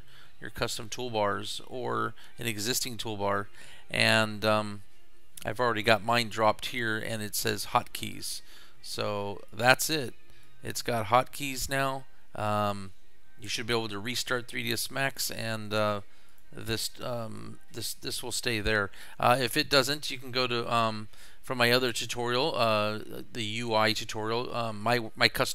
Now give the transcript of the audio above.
custom toolbars or an existing toolbar, and I've already got mine dropped here, and it says hotkeys. So that's it. It's got hotkeys now. You should be able to restart 3ds Max, and this will stay there. If it doesn't, you can go to from my other tutorial, the UI tutorial, my custom